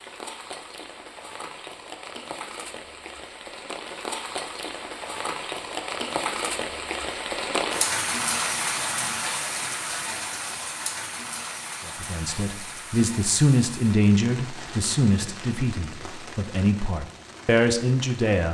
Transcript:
It is the soonest endangered, the soonest defeated of any part. Bears in Judea